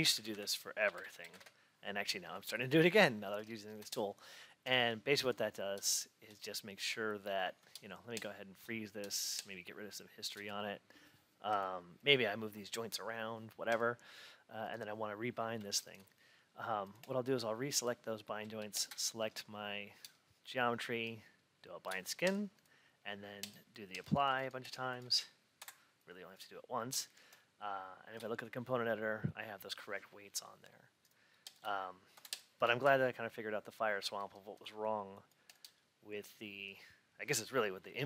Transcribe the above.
used to do this for everything, and actually now I'm starting to do it again now that I'm using this tool. And basically what that does is just make sure that, you know, let me go ahead and freeze this, maybe get rid of some history on it. Maybe I move these joints around, whatever, and then I want to rebind this thing. What I'll do is I'll reselect those bind joints, select my geometry, do a bind skin, and then do the apply a bunch of times. Really only have to do it once. And if I look at the component editor, I have those correct weights on there. But I'm glad that I kind of figured out the fire swamp of what was wrong with the, I guess it's really with the